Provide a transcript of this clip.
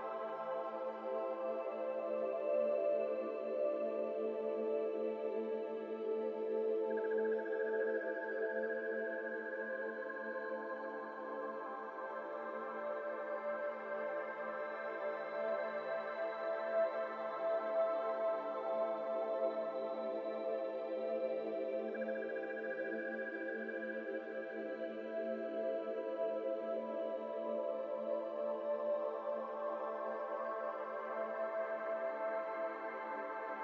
(no speech)